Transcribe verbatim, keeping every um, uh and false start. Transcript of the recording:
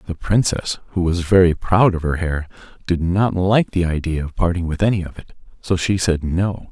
The princess, who was very proud of her hair, did not like the idea of parting with any of it, so she said no.